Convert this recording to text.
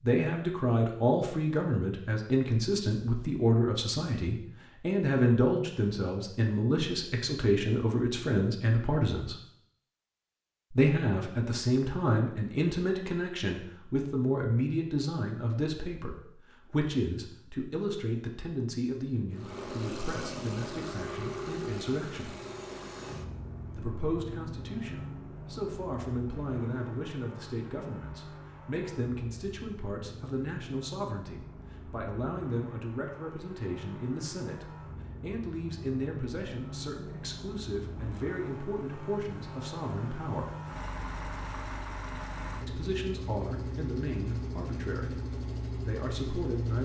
They have decried all free government as inconsistent with the order of society, and have indulged themselves in malicious exultation over its friends and partisans. They have, at the same time, an intimate connection with the more immediate design of this paper, which is to illustrate the tendency of the Union to repress domestic faction and insurrection. The proposed Constitution, so far from implying an abolition of the state governments, makes them constituent parts of the national sovereignty by allowing them a direct representation in the Senate, and leaves in their possession certain exclusive and very important portions of sovereign power. Its positions are, in the main, arbitrary. They are supported neither